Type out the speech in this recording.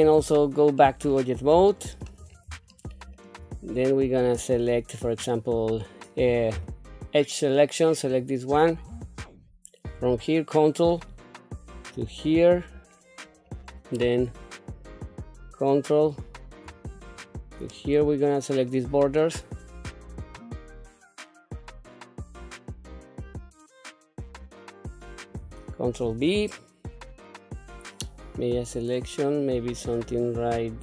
And also go back to object mode. Then we're gonna select, for example, edge selection. Select this one. From here, Control to here, then Control to here. We're gonna select these borders. Control B. Media selection, maybe something right